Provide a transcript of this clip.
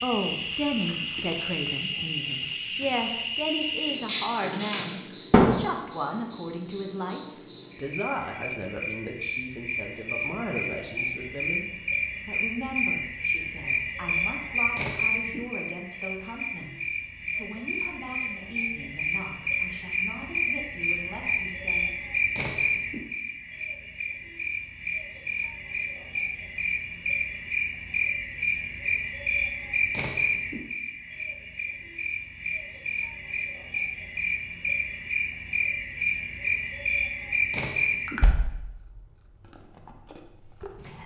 Oh, Denny, said Craven, musing. Yes, Denny is a hard man, but a just one according to his lights. Desire has never been the chief incentive of my relations with women. But remember, she said, I must lock the cottage door against those huntsmen. So when you come back in the evening and knock, I shall not admit you unless you say...